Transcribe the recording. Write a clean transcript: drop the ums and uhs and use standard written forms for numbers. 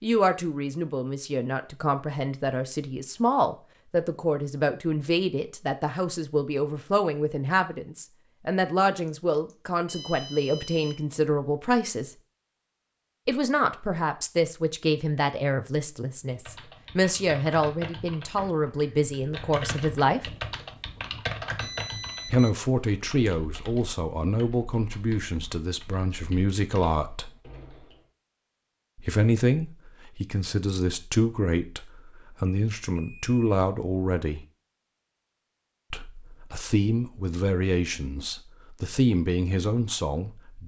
You are too reasonable, monsieur, not to comprehend that our city is small, that the court is about to invade it, that the houses will be overflowing with inhabitants, and that lodgings will consequently obtain considerable prices." It was not, perhaps, this which gave him that air of listlessness. Monsieur had already been tolerably busy in the course of his life. Pianoforte trios also are noble contributions to this branch of musical art. If anything, he considers this too great, and the instrument too loud already. A theme with variations, the theme being his own song,